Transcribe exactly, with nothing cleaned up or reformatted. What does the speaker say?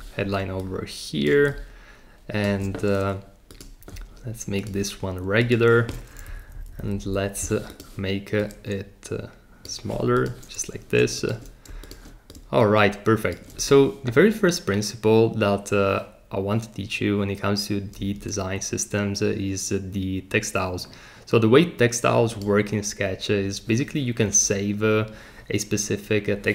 headline over here, and uh, let's make this one regular, and let's uh, make uh, it uh, smaller, just like this. Uh, all right, perfect. So the very first principle that uh, I want to teach you when it comes to the design systems uh, is uh, the textiles. So the way textiles work in Sketch is basically you can save uh, a specific uh, text